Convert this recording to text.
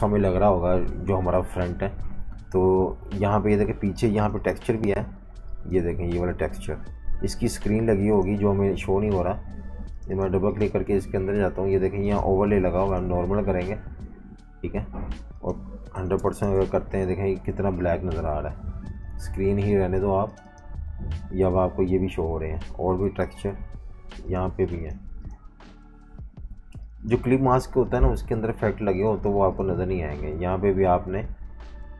हमें लग रहा होगा जो हमारा फ्रंट है। तो यहाँ पे ये देखें पीछे यहाँ पे टेक्सचर भी है, ये देखें ये वाला टेक्सचर, इसकी स्क्रीन लगी होगी जो हमें शो नहीं हो रहा। ये मैं डबल क्लिक करके इसके अंदर जाता हूँ, ये देखें यहाँ ओवरले लगा होगा, हम नॉर्मल करेंगे ठीक है और 100% अगर करते हैं देखें कितना ब्लैक नज़र आ रहा है। स्क्रीन ही रहने दो आप, या अब आपको ये भी शो हो रहे हैं और भी टेक्सचर यहाँ पे भी है। जो क्लिप मास्क होता है ना उसके अंदर इफेक्ट लगे हो तो वो आपको नज़र नहीं आएंगे। यहाँ पे भी आपने